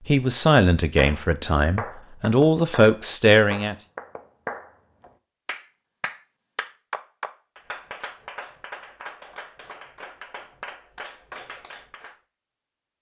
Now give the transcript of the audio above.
He was silent again for a time, and all the folks staring at him.